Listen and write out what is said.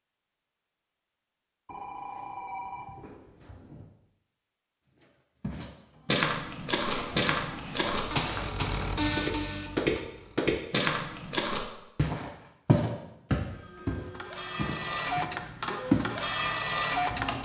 (no speech)